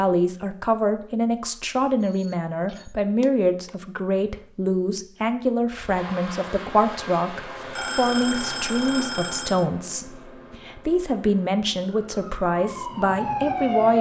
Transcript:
valleys are covered in an extraordinary manner by myriads of great loose angular fragments of the quartz rock forming streams of stones. These have been mentioned with surprise by every voyager